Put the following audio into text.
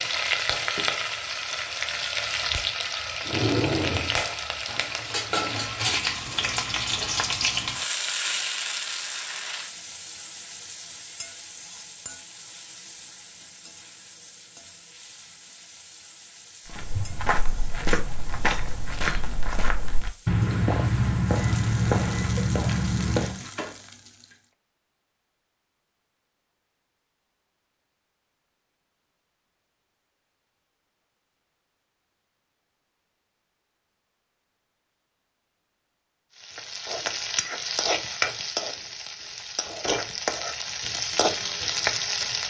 (no speech)